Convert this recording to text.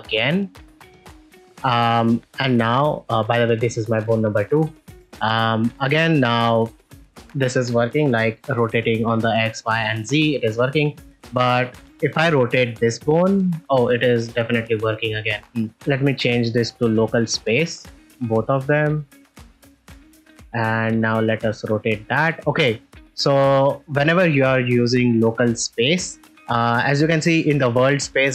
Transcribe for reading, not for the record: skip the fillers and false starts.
again. And now by the way, this is my bone number 2. Again, now this is working, like rotating on the X, Y and Z, it is working. But if I rotate this bone, oh, it is definitely working again. Let me change this to local space, both of them. And now let us rotate that. Okay, so whenever you are using local space, as you can see in the world space,